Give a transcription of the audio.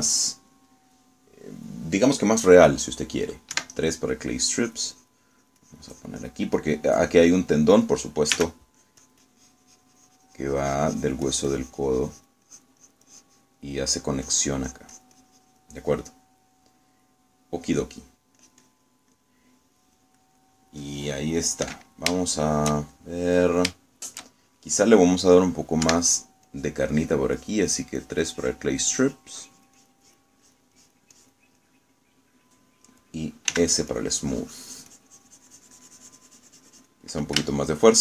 digamos que más real, si usted quiere. 3 para clay strips. Vamos a poner aquí, porque aquí hay un tendón, por supuesto, que va del hueso del codo y hace conexión acá. ¿De acuerdo? Okidoki. Y ahí está. Vamos a ver. Quizá le vamos a dar un poco más de carnita por aquí. Así que 3 para clay strips. Y S para el smooth. Quizá un poquito más de fuerza.